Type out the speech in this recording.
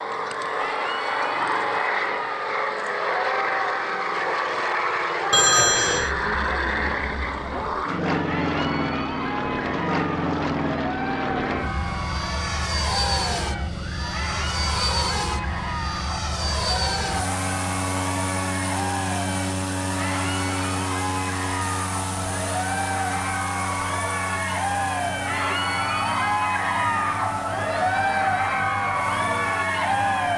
(no speech)